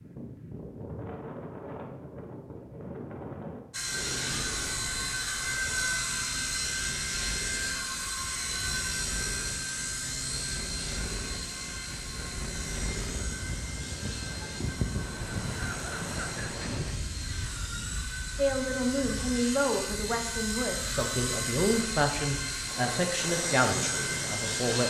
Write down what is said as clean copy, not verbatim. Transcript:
Sail little moon hanging low over the western wood. Something of the old-fashioned, affectionate gallantry of a former